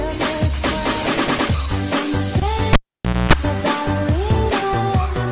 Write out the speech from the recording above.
(no speech)